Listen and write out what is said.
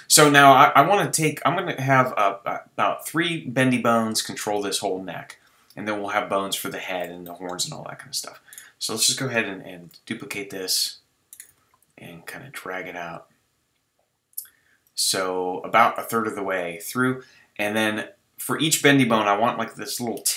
So now I'm going to have about 3 bendy bones control this whole neck. And then we'll have bones for the head and the horns and all that kind of stuff. So let's just go ahead and duplicate this and kind of drag it out. So about 1/3 of the way through. And then for each bendy bone, I want like this little